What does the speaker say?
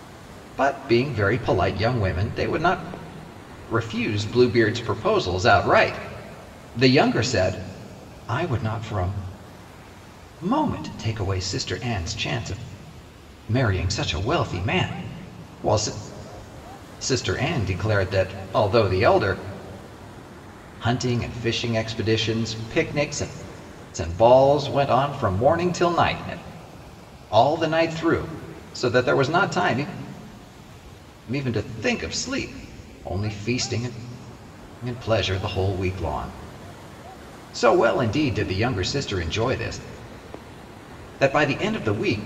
But being very polite young women, they would not refuse Bluebeard's proposals outright. The younger said, "I would not for a moment take away Sister Anne's chance of marrying such a wealthy man," while Sister Anne declared that, although the elder, hunting and fishing expeditions, picnics and balls went on from morning till night, all the night through, so that there was not time even to think of sleep, only feasting and pleasure the whole week long. So well indeed did the younger sister enjoy this, that by the end of the week